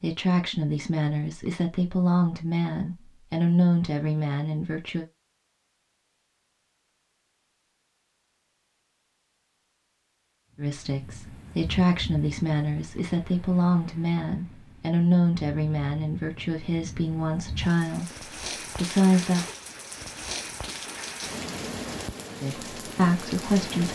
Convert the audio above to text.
The attraction of these manners is that they belong to man, and are known to every man in virtue of characteristics. The attraction of these manners is that they belong to man, and are known to every man in virtue of his being once a child. Besides that, facts or questions